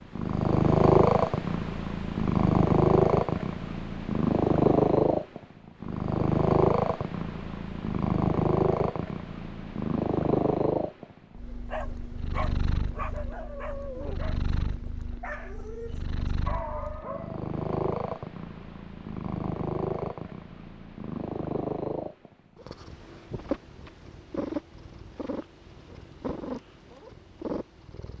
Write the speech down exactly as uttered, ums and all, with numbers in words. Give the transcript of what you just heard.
(no speech)